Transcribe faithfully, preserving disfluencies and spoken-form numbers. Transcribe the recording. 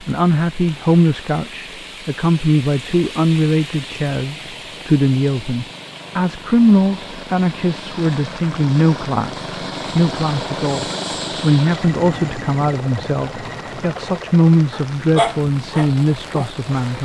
An unhappy, homeless couch, accompanied by two unrelated chairs, stood in the open. As criminals, anarchists were distinctly no class, no class at all. When he happened also to come out of himself, he had such moments of dreadful, insane mistrust of mankind.